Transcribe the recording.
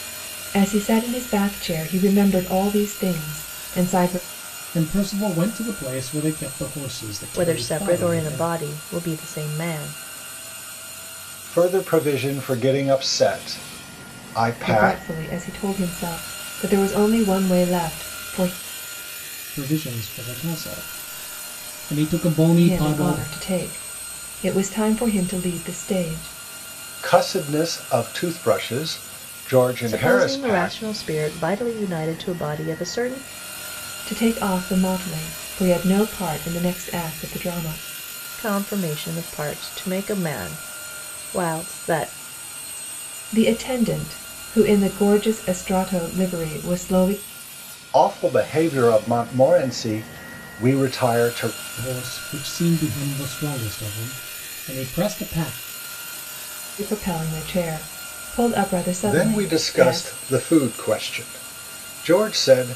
As he sat in his bath chair he remembered all these things, and sighed. And Percival went to the place where they kept the horses that whether separate or in a body will be the same man. Further provision for getting upset. I packed. Regretfully, as he told himself that there was only one way left for provisions for the castle. And he took a bony bottle to take. It was time for him to leave the stage. Cussedness of toothbrushes. George and Harris packed. The rational spirit vitally united to a body of a certain. To take off the motley, for he had no part in the next act of the drama. Conformation of parts to make a man, whilst that the attendant, who in the gorgeous Estrato livery was slowly awful behavior of Montmorency, we retire to the horse which seemed to him the strongest of them, and he pressed a pack. Propelling the chair, pulled up rather suddenly. Then we discussed the food question. George said,